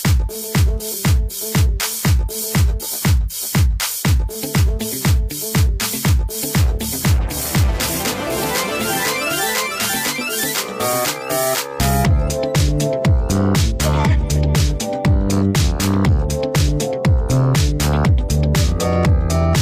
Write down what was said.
(no speech)